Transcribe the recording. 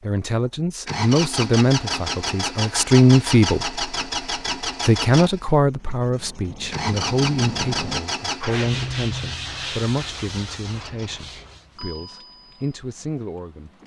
Their intelligence and most of their mental faculties are extremely feeble. They cannot acquire the power of speech and are wholly incapable of prolonged attention, but are much given to imitation, into a single organ,